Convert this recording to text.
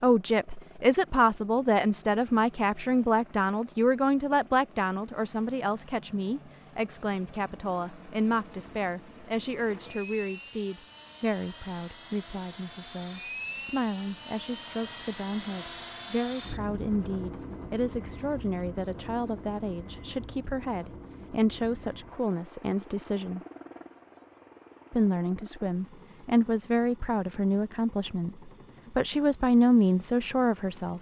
"Oh, Gyp, is it possible that instead of my capturing Black Donald you are going to let Black Donald or somebody else catch me?" exclaimed Capitola, in mock despair, as she urged her wearied steed. "Very proud," replied Mrs. Ware, smiling as she stroked the brown head. "Very proud indeed. It is extraordinary that a child of that age should keep her head, and show such coolness and decision." Been learning to swim, and was very proud of her new accomplishment. But she was by no means so sure of herself